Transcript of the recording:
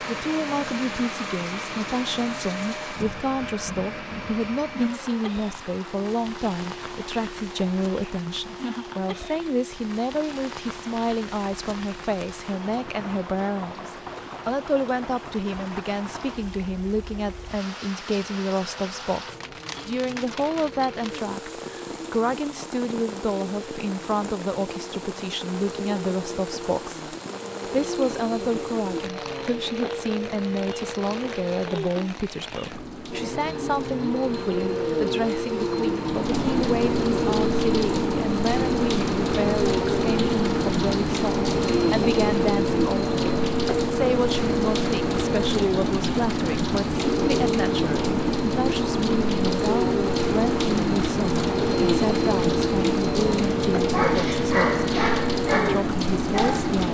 The two remarkable PC games, Natasha and Sonya, with Count Rostov, who had not been seen in Moscow for a long time, attracted general attention. While saying this he never removed his smiling eyes from her face, her neck, and her bare arms. Anatole went up to him and began speaking to him, looking at and indicating the Rostóvs' box. During the whole of that entr'acte Kurágin stood with Dólokhov in front of the orchestra partition, looking at the Rostóvs' box. This was Anatole Kurágin, whom she had seen and noticed long ago at the ball in Petersburg. She sang something mournfully, addressing the Queen, but the King waved his arm severely, and men and women with bare legs came in from both sides and began dancing all together. She could say what she did not think, especially what was flattering, but simply and naturally. Natásha smoothing her gown went in with Sónya and sat down, standing with brilliant, beautiful faces opposite. And dropping his voice, he added: